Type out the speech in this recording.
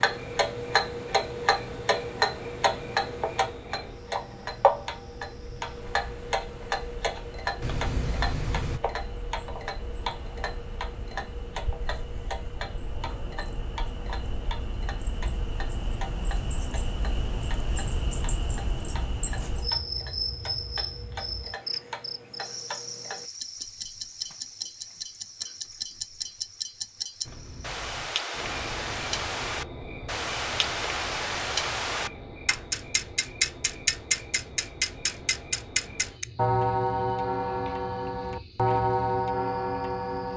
(no speech)